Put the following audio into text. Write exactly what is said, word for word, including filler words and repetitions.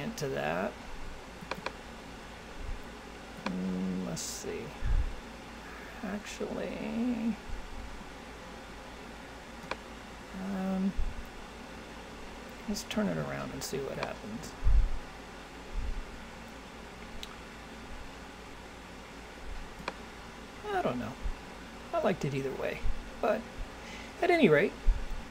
to that. Mm, let's see. Actually, um, let's turn it around and see what happens. I don't know. I liked it either way, but at any rate,